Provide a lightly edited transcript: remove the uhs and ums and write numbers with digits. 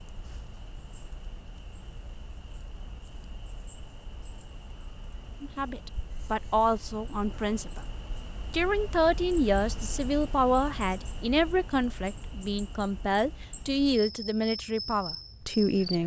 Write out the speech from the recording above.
Habit, but also on principle. During 13 years, the civil power had, in every conflict, been compelled to yield to the military power. 2 evenings.